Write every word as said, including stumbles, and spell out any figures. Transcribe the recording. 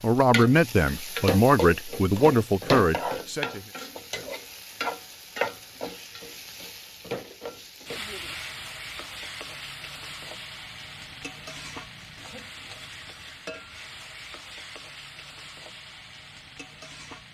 A robber met them, but Margaret, with wonderful courage, said to him,